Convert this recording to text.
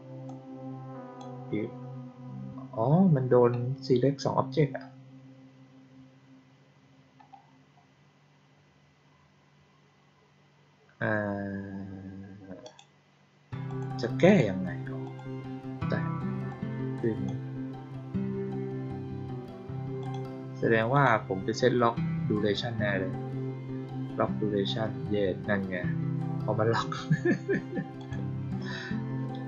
อ๋อมันโดน select 2 object อ่ะจะแก้ยังไงแต่คือแสดงว่าผมไปเซตล็อก duration แน่เลยล็อก duration เย็นนั่นไงพอมันล็อก